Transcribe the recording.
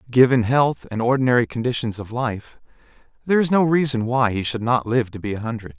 Given health and ordinary conditions of life, there is no reason why he should not live to be 100.